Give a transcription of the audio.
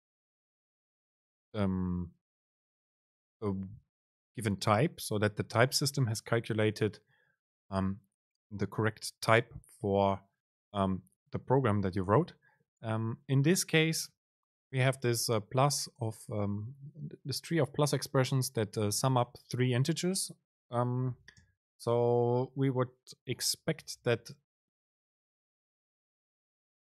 a given type, so that the type system has calculated the correct type for the program that you wrote. In this case, we have this plus of this tree of plus expressions that sum up 3 integers. So we would expect that